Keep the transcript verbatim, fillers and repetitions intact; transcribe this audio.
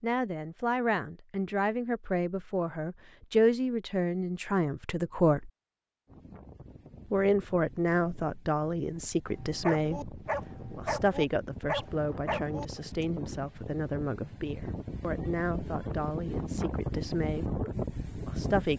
Now then, fly round," and driving her prey before her, Josie returned in triumph to the court. "We're in for it now," thought Dolly in secret dismay, while Stuffy got the first blow by trying to sustain himself with another mug of beer. For it now, thought Dolly in secret dismay, while Stuffy